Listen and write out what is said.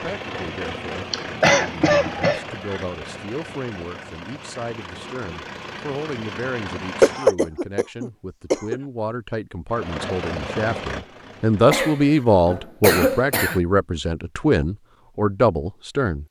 Practically, therefore, it would be best to build out a steel framework from each side of the stern for holding the bearings of each screw in connection with the twin watertight compartments holding the shaft in, and thus will be evolved what will practically represent a twin or double stern.